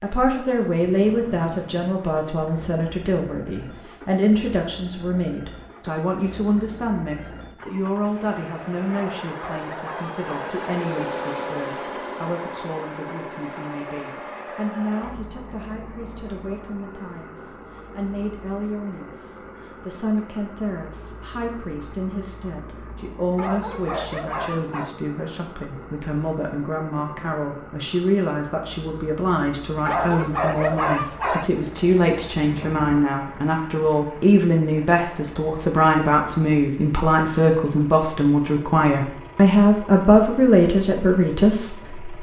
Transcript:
A part of their way lay with that of General Boswell and Senator Dilworthy, and introductions were made. "I want you to understand, Miss, that your old daddy has no notion of playing second fiddle to any youngster's girls, however tall and good-looking he may be." And now he took the high priesthood away from Matthias, and made Elionius, the son of Cantheras, high priest in his stead. She almost wished she had chosen to do her shopping with her mother and Grandma Carroll, as she realised that she would be obliged to write home for more money. But it was too late to change her mind now, and after all, Evelyn knew best as to what a bride about to move in polite circles in Boston would require. I have above related at Berytus